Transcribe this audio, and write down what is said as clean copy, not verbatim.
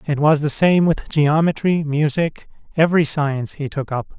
It was the same with geometry, music, every science he took up.